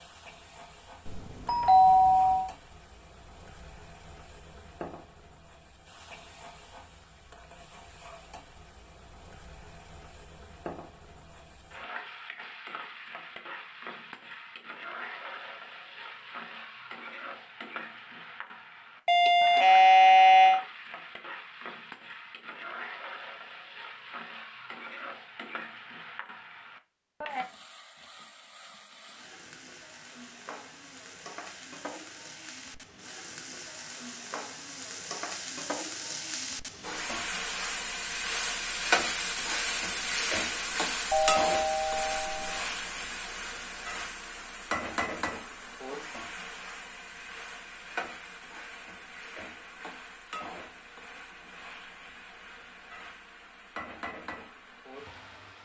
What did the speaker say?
(no speech)